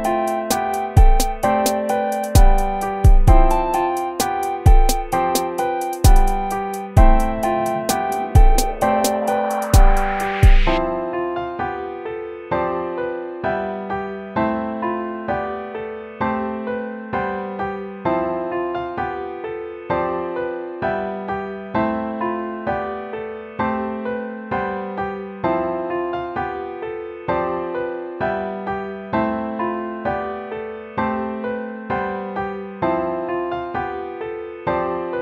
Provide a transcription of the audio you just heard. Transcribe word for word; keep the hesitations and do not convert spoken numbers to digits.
(no speech)